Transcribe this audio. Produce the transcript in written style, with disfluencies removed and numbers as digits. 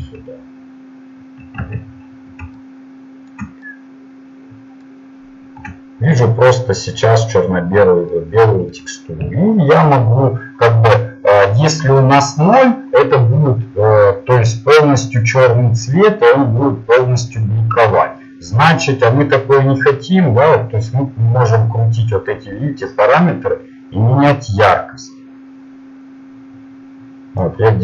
sudah. Вижу просто сейчас черно-белую текстуру. И я могу, как бы, если у нас 0, это будет, то есть полностью черный цвет, и он будет полностью бликовать. Значит, а мы такое не хотим, да, то есть мы можем крутить вот эти, видите, параметры и менять яркость. Вот, я